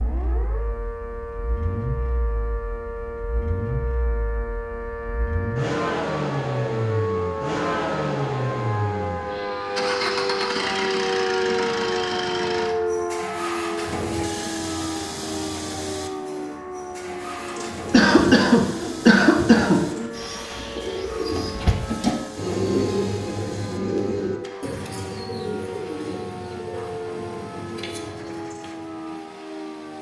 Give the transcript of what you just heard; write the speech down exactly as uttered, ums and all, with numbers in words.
(no speech)